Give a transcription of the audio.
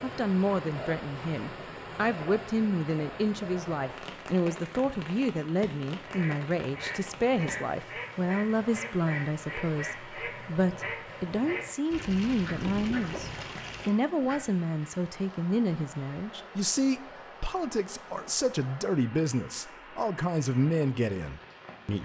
I've done more than threaten him. I've whipped him within an inch of his life, and it was the thought of you that led me, in my rage, to spare his life. Well, love is blind, I suppose, but it don't seem to me that mine is. There never was a man so taken in at his marriage. You see, politics are such a dirty business. All kinds of men get in.